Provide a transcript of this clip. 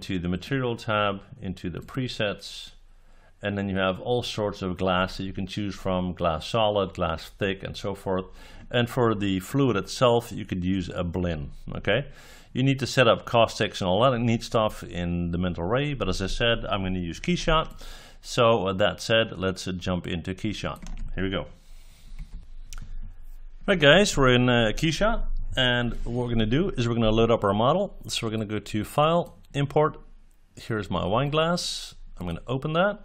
to the Material tab, into the Presets, and then you have all sorts of glass that you can choose from: glass solid, glass thick, and so forth. And for the fluid itself, you could use a blend. Okay, you need to set up caustics and all that neat stuff in the Mental Ray, but as I said, I'm going to use KeyShot. So with that said, let's jump into KeyShot. Here we go. Right guys, we're in KeyShot, and what we're going to do is we're going to load up our model. So we're going to go to File, Import. Here's my wine glass. I'm going to open that.